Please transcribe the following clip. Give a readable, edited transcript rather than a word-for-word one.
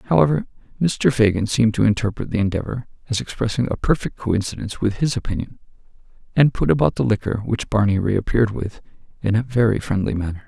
However, Mr. Fagin seemed to interpret the endeavor as expressing a perfect coincidence with his opinion, and put about the liquor which Barney reappeared with in a very friendly manner.